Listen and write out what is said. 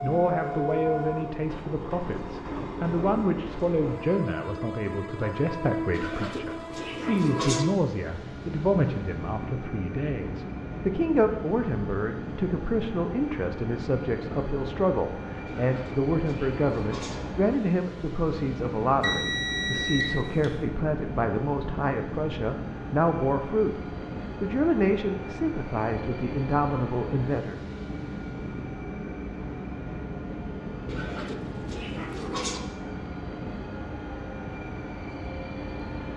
nor have the whales any taste for the prophets, and the one which swallowed Jonah was not able to digest that great creature. Seized with nausea, it vomited him after 3 days. The king of Württemberg took a personal interest in his subjects' uphill struggle, and the Württemberg government granted him the proceeds of a lottery. The seed so carefully planted by the Most High of Prussia now bore fruit. The German nation sympathized with the indomitable inventor.